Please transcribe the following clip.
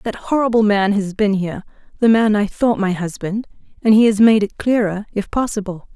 That horrible man has been here, the man I thought my husband, and he has made it clearer, if possible.